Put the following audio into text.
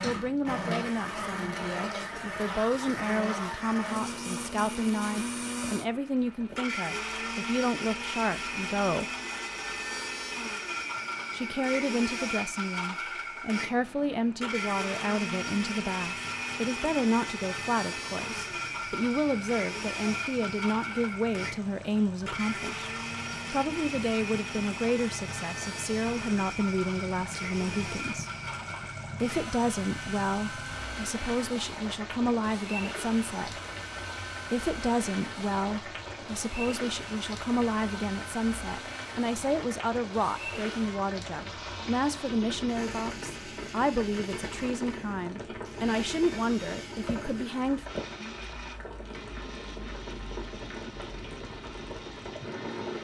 We'll bring them up right enough, said Anthea, with their bows and arrows and tomahawks and scalping knives and everything you can think of, if you don't look sharp and go. She carried it into the dressing room and carefully emptied the water out of it into the bath. It is better not to go flat, of course, but you will observe that Anthea did not give way till her aim was accomplished. Probably the day would have been a greater success if Cyril had not been reading The Last of the Mohicans. If it doesn't, well, I suppose we shall come alive again at sunset. If it doesn't, well, I suppose we shall come alive again at sunset. And I say it was utter rot, breaking the water jug. And as for the missionary box, I believe it's a treason crime, and I shouldn't wonder if you could be hanged for it.